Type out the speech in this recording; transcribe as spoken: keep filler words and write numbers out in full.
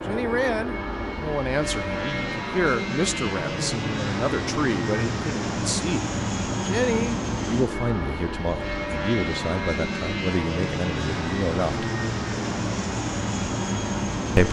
Jenny ran. No one answered him. He could hear Mister Wren singing in another tree, but he couldn't see. Jenny! You will find me here tomorrow, and you will decide by that time whether you make an enemy of me or not.